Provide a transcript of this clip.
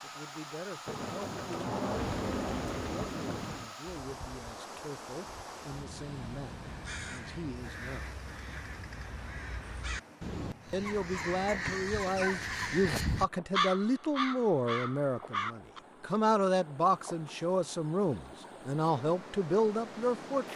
it would be better for the health of the animal to deal with you as careful in the same manner as he is now. Then you'll be glad to realize you've pocketed a little more American money. Come out of that box and show us some rooms, and I'll help to build up your fortune.